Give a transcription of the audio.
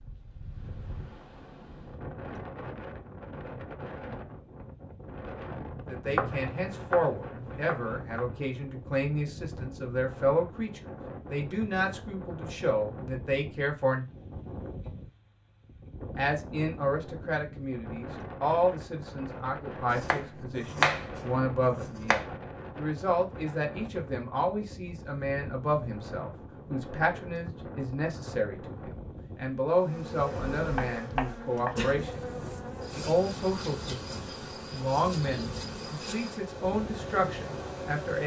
That they can henceforward ever have occasion to claim the assistance of their fellow creatures, they do not scruple to show that they care for. As in aristocratic communities, all the citizens occupy fixed positions, one above the other. The result is that each of them always sees a man above himself, whose patronage is necessary to him, and below himself another man whose cooperation. The old social system, long menaced, completes its own destruction after